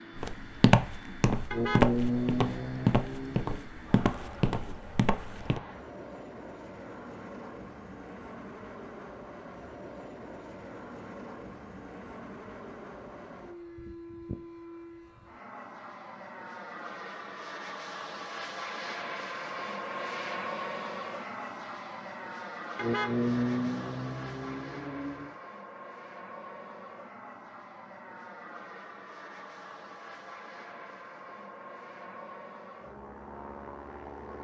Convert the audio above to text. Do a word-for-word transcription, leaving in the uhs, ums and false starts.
(no speech)